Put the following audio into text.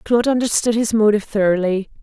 Claude understood his motive thoroughly.